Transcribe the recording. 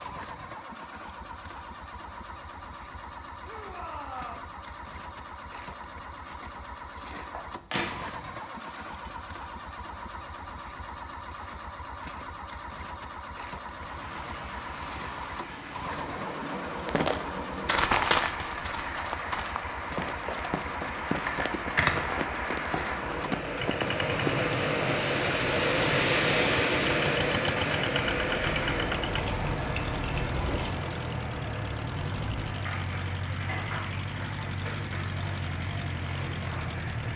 (no speech)